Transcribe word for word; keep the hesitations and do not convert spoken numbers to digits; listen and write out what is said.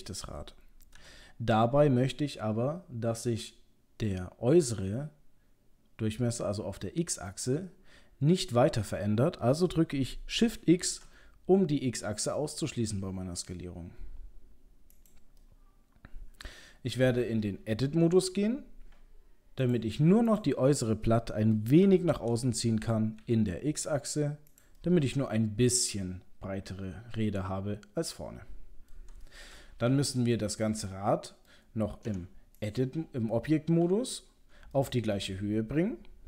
das Rad. Dabei möchte ich aber, dass sich der äußere Durchmesser, also auf der X-Achse, nicht weiter verändert. Also drücke ich Shift X, um die X-Achse auszuschließen bei meiner Skalierung. Ich werde in den Edit-Modus gehen, damit ich nur noch die äußere Platte ein wenig nach außen ziehen kann in der X-Achse, damit ich nur ein bisschen breitere Räder habe als vorne. Dann müssen wir das ganze Rad noch im Edit, im Objektmodus auf die gleiche Höhe bringen.